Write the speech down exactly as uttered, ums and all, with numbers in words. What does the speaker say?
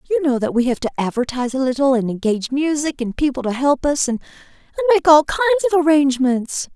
You know that we have to advertise a little and engage music and people to help us and, and make all kinds of arrangements.